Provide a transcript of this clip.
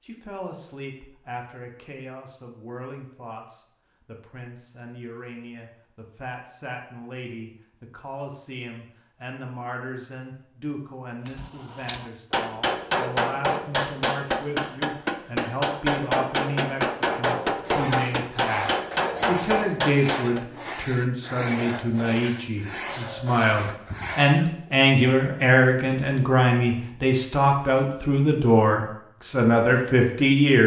She fell asleep after a chaos of whirling thoughts, the prince and Urania, the fat satin lady, the Colosseum, and the martyrs, and Duco and Mrs. van der Staal. I will ask them to march with you and help beat off any Mexicans who may attack." Lieutenant Gatewood turned suddenly to Naiche and smiled, and, angular, arrogant, and grimy, they stalked out through the door. "Another 50 years!"